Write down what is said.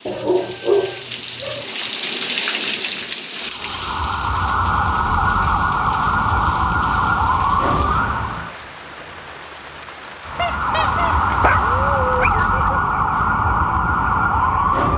(no speech)